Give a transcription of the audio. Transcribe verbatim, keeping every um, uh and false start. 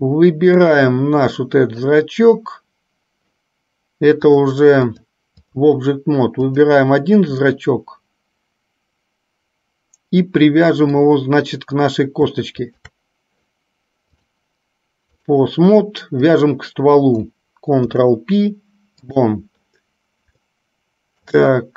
Выбираем наш вот этот зрачок. Это уже в Object Mode. Выбираем один зрачок. И привяжем его, значит, к нашей косточке. Pose Mode. Вяжем к стволу. контрол пи. Бон. Так.